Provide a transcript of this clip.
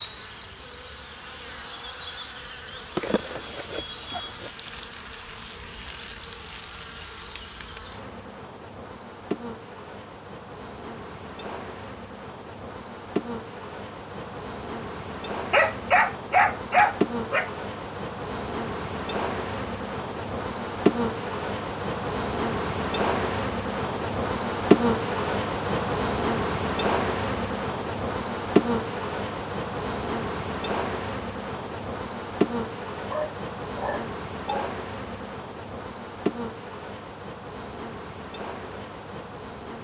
(no speech)